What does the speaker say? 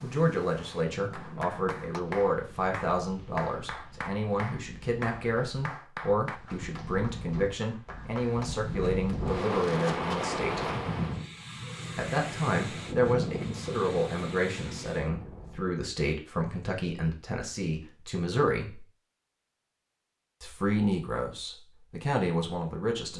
The Georgia legislature offered a reward of $5,000 to anyone who should kidnap Garrison or who should bring to conviction anyone circulating the Liberator in the state. At that time, there was a considerable emigration setting through the state from Kentucky and Tennessee to Missouri. Free Negroes. The county was one of the richest